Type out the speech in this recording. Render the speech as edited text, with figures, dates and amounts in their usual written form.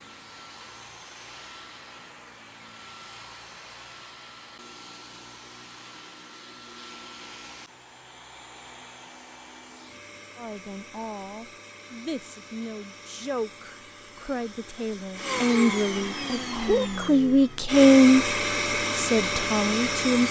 More than all, this is no joke, cried the tailor angrily. How quickly we came, said Tommy to himself.